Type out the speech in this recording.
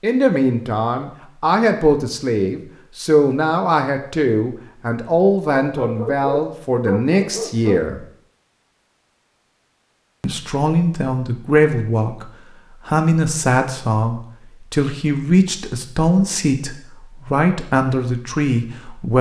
In the meantime, I had bought a slave, so now I had two, and all went on well for the next year. Strolling down the gravel walk, humming a sad song, till he reached a stone seat right under the tree